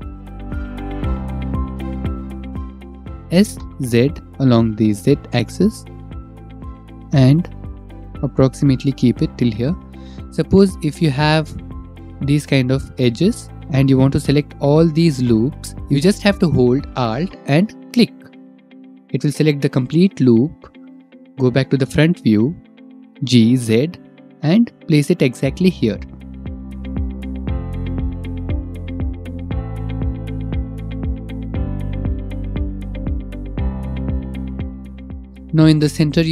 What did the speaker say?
SZ along the Z axis and approximately keep it till here. Suppose if you have these kind of edges and you want to select all these loops, you just have to hold Alt and click. It will select the complete loop, go back to the front view, GZ, and place it exactly here. Now in the center